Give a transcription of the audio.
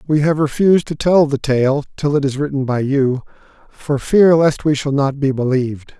We have refused to tell the tale till it is written by you, for fear lest we shall not be believed.